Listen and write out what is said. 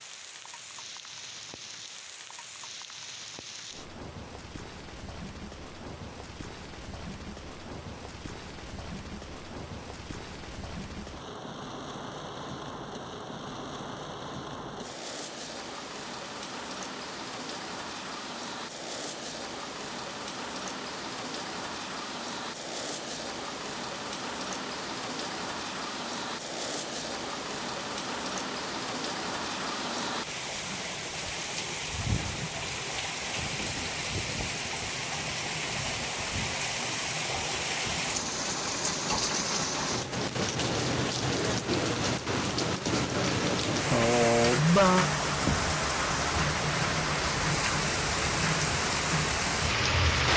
(no speech)